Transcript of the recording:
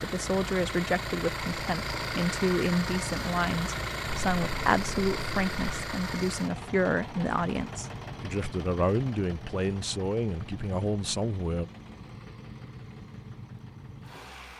but the soldier is rejected with contempt into indecent lines, sung with absolute frankness and producing a furor in the audience. He drifted around doing plain sewing and keeping a home somewhere.